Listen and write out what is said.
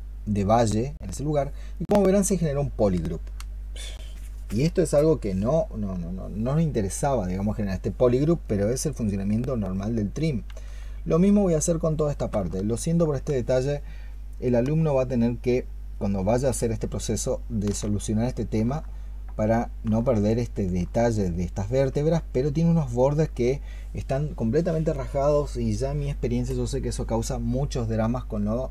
de Valle en ese lugar, y como verán se generó un polygroup. Y esto es algo que no nos interesaba, digamos, generar este polygroup, pero es el funcionamiento normal del trim. Lo mismo voy a hacer con toda esta parte. Lo siento por este detalle, el alumno va a tener que, cuando vaya a hacer este proceso de solucionar este tema, para no perder este detalle de estas vértebras, pero tiene unos bordes que están completamente rajados, y ya en mi experiencia yo sé que eso causa muchos dramas con lo